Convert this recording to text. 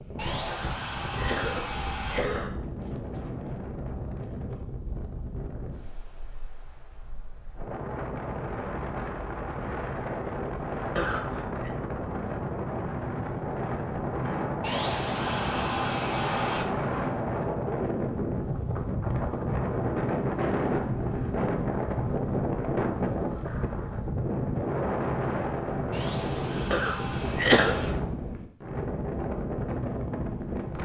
(no speech)